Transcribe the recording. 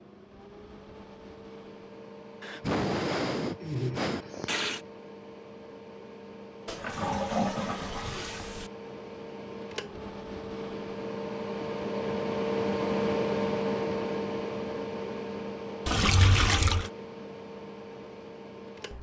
(no speech)